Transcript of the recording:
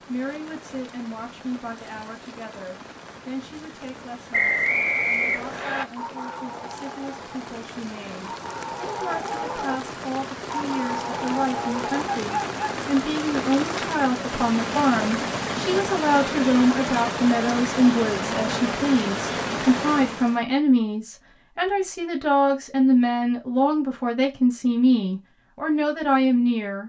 Mary would sit and watch me by the hour together. Then she would take lessons from the docile and hitherto assiduous pupil she named. Florence had passed all the 2 years of her life in the country, and being the only child upon the farm, she was allowed to roam about the meadows and woods as she pleased, and hide from my enemies, and I see the dogs and the men long before they can see me, or know that I am near.